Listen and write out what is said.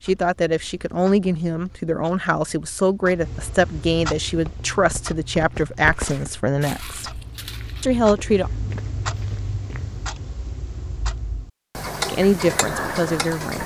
She thought that if she could only get him to their own house, it was so great a step gained that she would trust to the chapter of accidents for the next. Mr. Hill treated any difference because of their rank.